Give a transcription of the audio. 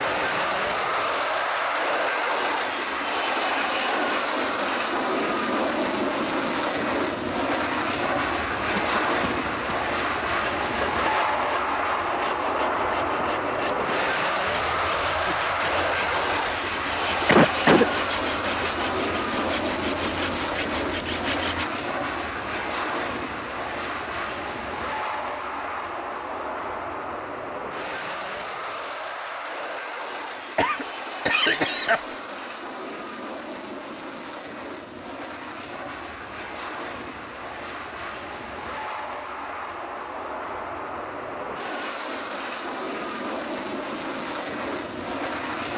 (no speech)